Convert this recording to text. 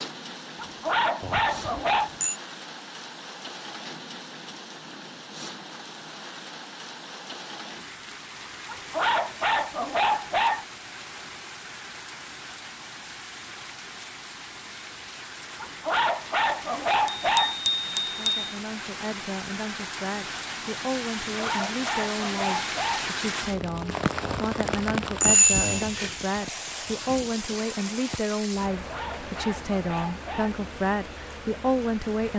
Father and Uncle Edgar and Uncle Fred, they all went away and lived their own lives, the chief said on. Father and Uncle Edgar and Uncle Fred, they all went away and lived their own lives, the chief said on. Uncle Fred, they all went away and